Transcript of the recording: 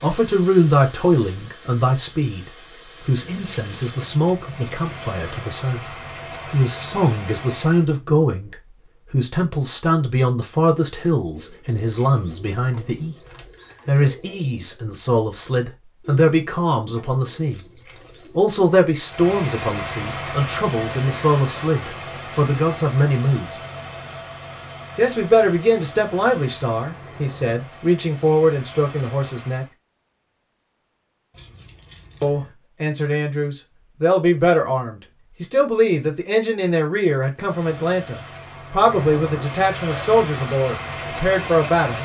Offer to rue thy toiling and thy speed, whose incense is the smoke of the campfire to the south, whose song is the sound of going, whose temples stand beyond the farthest hills in his lands behind the Ee. There is ease in the soul of Slid, and there be calms upon the sea. Also there be storms upon the sea, and troubles in the soul of Slid, for the gods have many moods. "Guess we'd better begin to step lively, Star," he said, reaching forward and stroking the horse's neck. "Oh," answered Andrews, "they'll be better armed." He still believed that the engine in their rear had come from Atlanta, probably with a detachment of soldiers aboard, prepared for a battle.